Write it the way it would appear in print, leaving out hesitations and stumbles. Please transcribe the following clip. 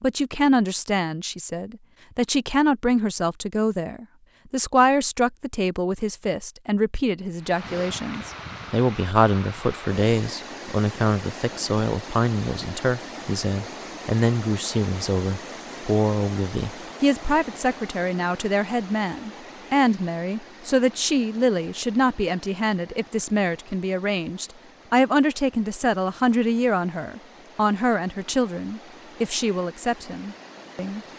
"But you can understand," she said, "that she cannot bring herself to go there." The Squire struck the table with his fist, and repeated his ejaculations. "They will be hot underfoot for days, on account of the thick soil of pine needles and turf," he said, and then grew serious over poor Ogilvy. "He is private secretary now to their head man. And, Mary, so that she, Lily, should not be empty-handed if this marriage can be arranged, I have undertaken to settle 100 a year on her and her children, if she will accept him."